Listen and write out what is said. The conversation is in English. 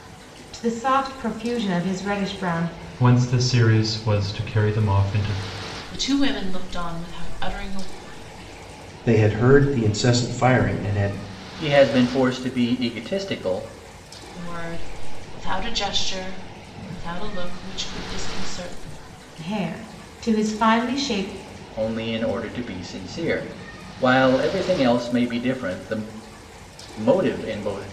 to the soft profusion of his reddish-brown. Once this series was to carry them off into... The two women looked on without uttering a word. They had heard the incessant firing and had... He has been forced to be egotistical. A word, without a gesture, without a look which could disconcert the hair, to his finely shaped... Only in order to be sincere. While everything else may be different, the motive in both